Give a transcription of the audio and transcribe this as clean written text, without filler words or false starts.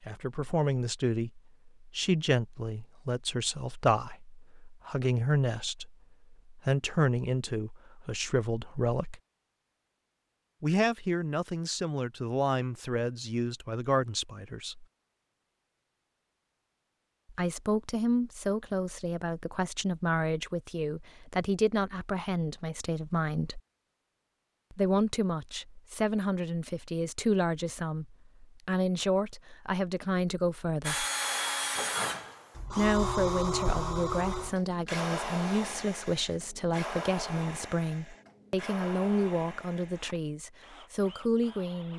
After performing this duty, she gently lets herself die, hugging her nest and turning into a shriveled relic. We have here nothing similar to the lime threads used by the garden spiders. I spoke to him so closely about the question of marriage with you that he did not apprehend my state of mind. They want too much. 750 is too large a sum, and in short, I have declined to go further. Now for a winter of regrets and agonies and useless wishes till I forget him in the spring, taking a lonely walk under the trees, so coolly green